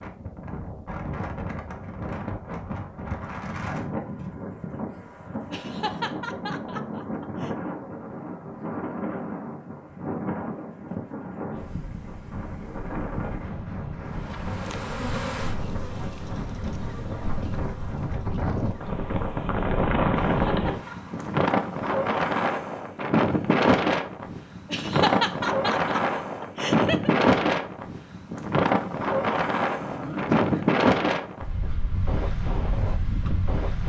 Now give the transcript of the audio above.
(no speech)